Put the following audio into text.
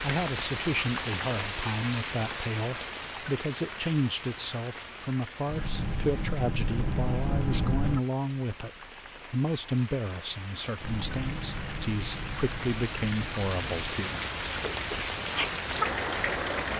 I had a sufficiently hard time with that tale, because it changed itself from a farce to a tragedy while I was going along with it. The most embarrassing circumstances quickly became horrible too.